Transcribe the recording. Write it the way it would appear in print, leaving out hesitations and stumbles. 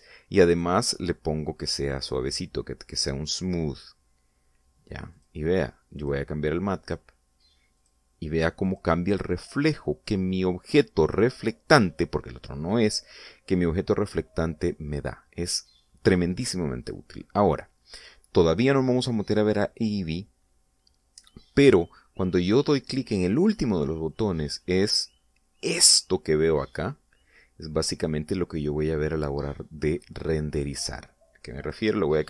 Y además le pongo que sea suavecito, que sea un smooth. ¿Ya? Y vea, yo voy a cambiar el matcap. Y vea cómo cambia el reflejo, que mi objeto reflectante, porque el otro no es, que mi objeto reflectante me da. Es tremendísimamente útil. Ahora, todavía no vamos a meter a ver a Eevee, pero cuando yo doy clic en el último de los botones, es esto que veo acá. Es básicamente lo que yo voy a ver a la hora de renderizar. ¿A qué me refiero? Lo voy a